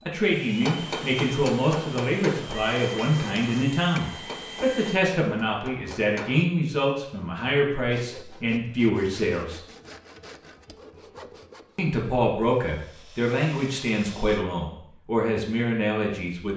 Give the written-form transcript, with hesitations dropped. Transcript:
A trade union may control most of the labor supply of one kind in a town, but the test of monopoly is that a gain results from a higher price and fewer sales. According to Paul Broca, their language stands quite alone, or has mere analogies with